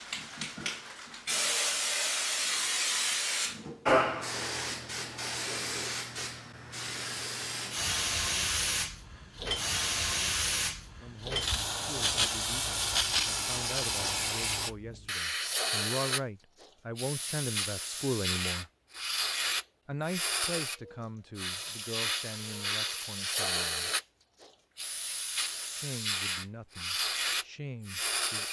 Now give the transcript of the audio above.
Yesterday. And you are right. I won't send him to that school anymore. A nice place to come to, the girl standing in the left corner said aloud. Shame would be nothing. Shame is